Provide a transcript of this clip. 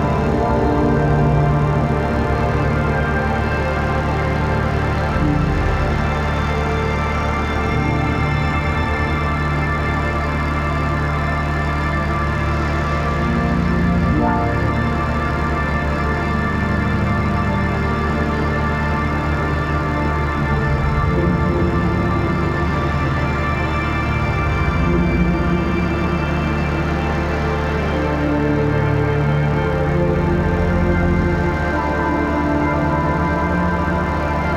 (no speech)